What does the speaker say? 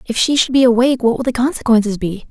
If she should be awake, what will the consequences be?